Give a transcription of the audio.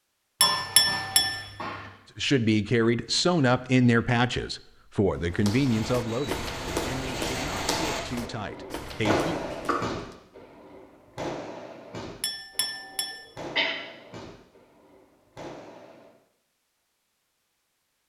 Should be carried sewn up in their patches for the convenience of loading, and they should not fit too tight.